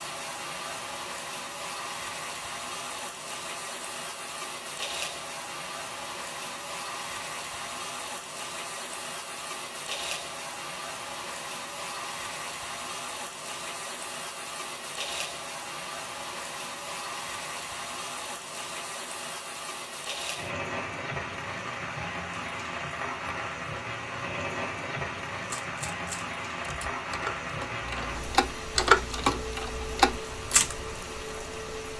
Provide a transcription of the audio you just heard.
(no speech)